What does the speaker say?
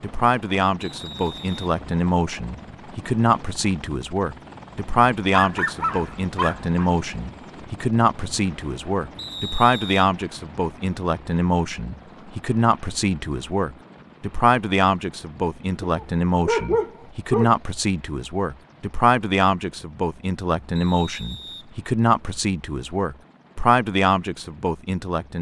Deprived of the objects of both intellect and emotion, he could not proceed to his work. Deprived of the objects of both intellect and emotion, he could not proceed to his work. Deprived of the objects of both intellect and emotion, he could not proceed to his work. Deprived of the objects of both intellect and emotion, he could not proceed to his work. Deprived of the objects of both intellect and emotion, he could not proceed to his work. Deprived of the objects of both intellect and